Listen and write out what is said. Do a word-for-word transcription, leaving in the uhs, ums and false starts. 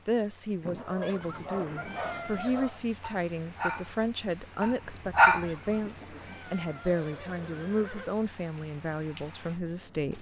This he was unable to do, for he received tidings that the French had unexpectedly advanced, and had barely time to remove his own family and valuables from his estate.